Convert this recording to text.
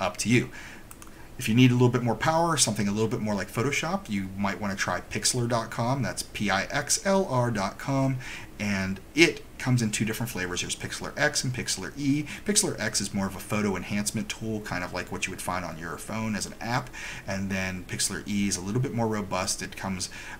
up to you. If you need a little bit more power, something a little bit more like Photoshop, you might want to try Pixlr.com. That's Pixlr.com, and it comes in 2 different flavors. There's Pixlr X and Pixlr E. Pixlr X is more of a photo enhancement tool, kind of like what you would find on your phone as an app, and then Pixlr E is a little bit more robust. It comes